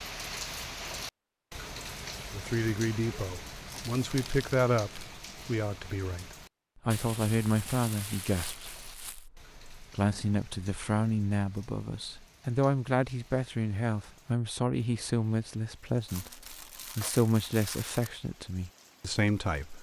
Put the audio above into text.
The 3 Degree Depot. Once we pick that up, we ought to be right. I thought I heard my father, he gasped, glancing up to the frowning nab above us. And though I'm glad he's better in health, I'm sorry he's so much less pleasant, and so much less affectionate to me. The same type.